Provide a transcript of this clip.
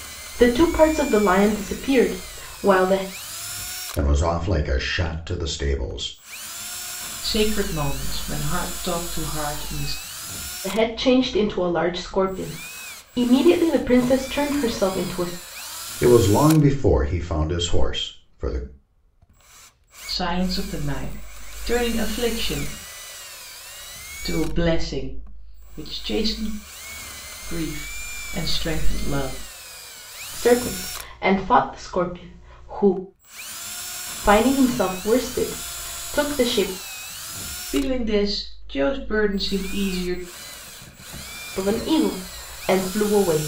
The two parts of the lion disappeared, while the and was off like a shot to the stables. Sacred moments when heart talked to heart in the head changed into a large scorpion. Immediately the princess turned herself into a... It was long before he found his horse, for the silence of the night, turning affliction to a blessing, which chastened grief and strengthened love. Serpent, and fought the scorpion, who, finding himself worsted, took the shape. Feeling this, Joe's burden seemed easier of an eagle, and flew away.